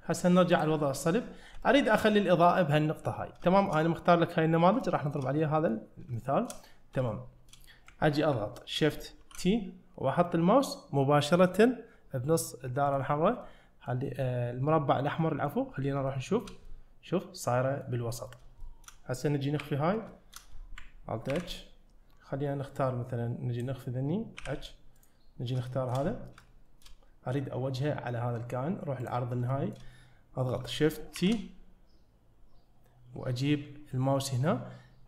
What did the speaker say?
هسه نرجع لوضع الصلب. اريد اخلي الاضاءة بهالنقطة هاي، تمام. انا مختار لك هاي النماذج راح نضرب عليها هذا المثال، تمام. اجي اضغط شيفت تي واحط الماوس مباشرة بنص الدائرة الحمراء، المربع الاحمر العفو. خلينا نروح نشوف، شوف صايرة بالوسط. هسه نجي نخفي هاي الت اتش، خلينا نختار مثلا نجي نخفي ذني اتش، نجي نختار هذا، اريد اوجهه على هذا الكائن، اروح العرض النهائي اضغط شيفت تي واجيب الماوس هنا